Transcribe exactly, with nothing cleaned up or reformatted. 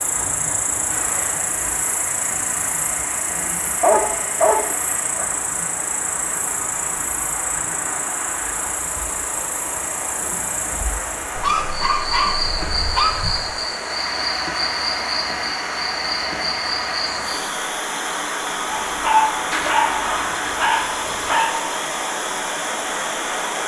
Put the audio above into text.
(no speech)